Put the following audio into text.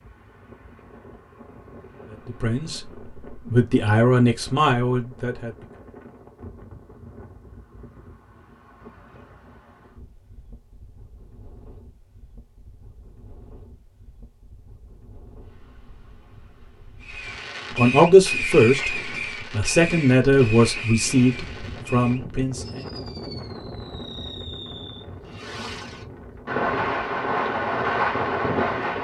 The prince, with the ironic smile that had become on August 1st, a second letter was received from Prince Andrew.